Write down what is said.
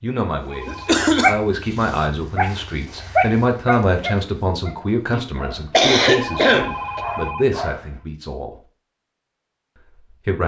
You know my ways. I always keep my eyes open in the streets, and in my time I've chanced upon some queer customers and queer cases too. But this, I think, beats all. It ran